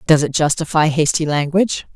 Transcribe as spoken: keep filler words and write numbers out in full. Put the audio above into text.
Does it justify hasty language?